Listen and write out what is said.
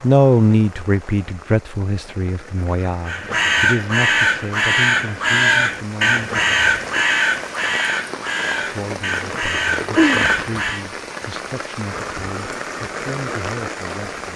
No need to repeat the dreadful history of the Noyades. It is enough to say that in the conclusion of the moment of the destruction of the town, a train to her for